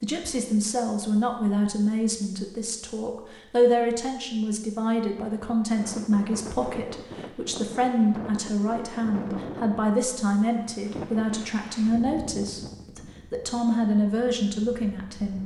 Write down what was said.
The gypsies themselves were not without amazement at this talk, though their attention was divided by the contents of Maggie's pocket, which the friend at her right hand had by this time emptied without attracting her notice. That Tom had an aversion to looking at him